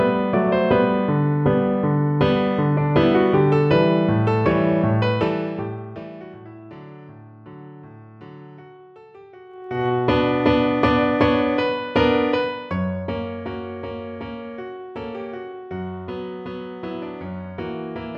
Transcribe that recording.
(no speech)